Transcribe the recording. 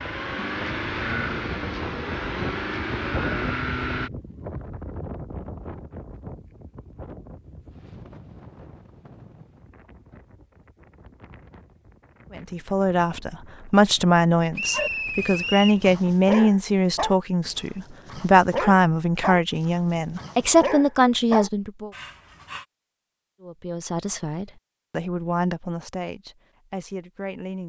He followed after, much to my annoyance, because Granny gave me many and serious talkings to about the crime of encouraging young men. Except when the country has been proposed to appear satisfied. That he would wind up on the stage, as he had great leanings